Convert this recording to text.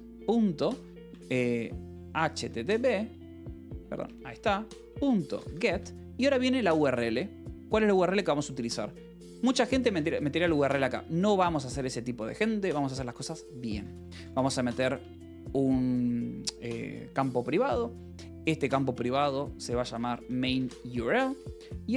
.get, y ahora viene la URL. ¿Cuál es la URL que vamos a utilizar? Mucha gente metería la URL acá. No vamos a hacer ese tipo de gente, vamos a hacer las cosas bien. Vamos a meter un campo privado. Este campo privado se va a llamar main URL.